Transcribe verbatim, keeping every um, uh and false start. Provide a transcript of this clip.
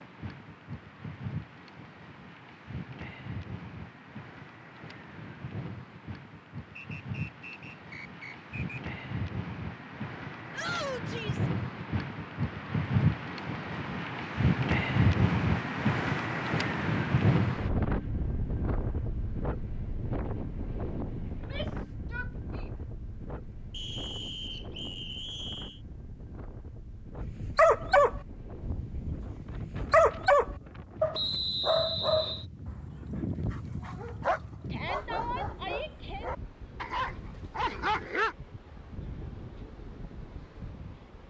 (no speech)